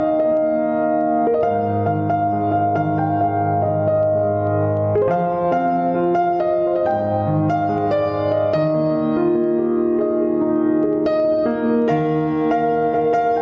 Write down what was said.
(no speech)